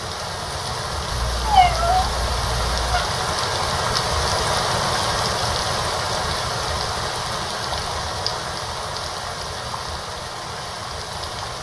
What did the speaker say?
(no speech)